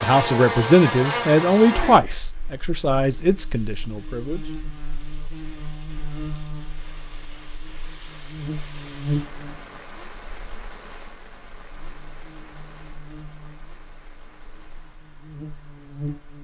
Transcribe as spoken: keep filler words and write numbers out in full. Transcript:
The House of Representatives has only twice exercised its conditional privilege.